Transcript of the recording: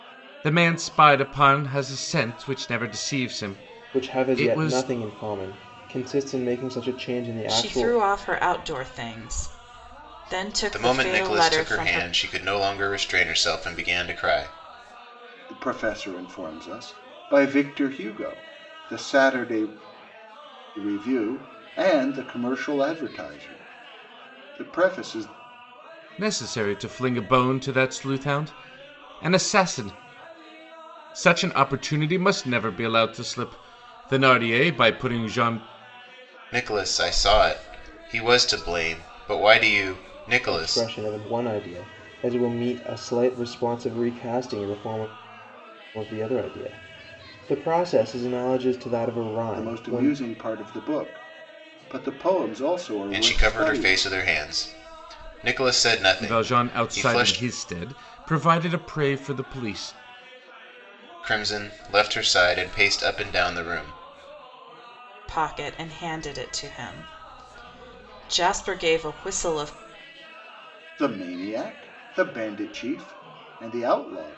The man spied upon has a sense which never deceives him. Which have as yet nothing in common. Consists in making such a change in the actual... She threw off her outdoor things. Then took the moment Nicholas took her hand, she could no longer restrain herself and began to cry. The professor informs us, by Victor Hugo, the Saturday Review, and the Commercial Advertiser. The preface is... Necessary to fling a bone to that sleuth-hound? An assassin! Such an opportunity must never be allowed to slip. Thénardier, by putting Jean... Nicholas, I saw it. He was to blame. But why do you... Nicholas... Expression of one idea, as it will meet a slight responsive recasting in the form of the other idea. The process is analogous to that of a rhyme. The most amusing part of the book. But the poems also are... And she covered her face with her hands. Nicholas said nothing. Valjean, outside in his stead, provided a prey for the police. Crimson left her side and paced up and down the room. Pocket and handed it to him. Jasper gave a whistle of... The maniac, the bandit chief, and the outlaw